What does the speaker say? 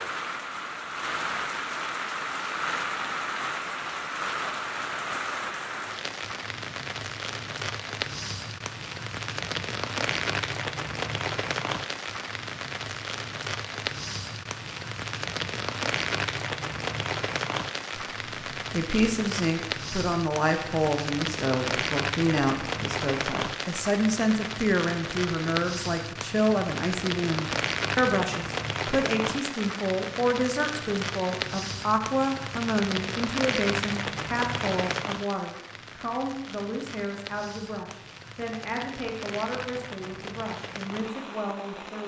A piece of zinc put on the live coals in the stove will clean out the stovetop. A sudden sense of fear ran through her nerves like the chill of an icy wind. Hairbrushes. Put a teaspoonful or dessert spoonful of aqua ammonia into a basin half full of water. Comb the loose hairs out of the brush. Then agitate the water briskly with the brush and rinse it well with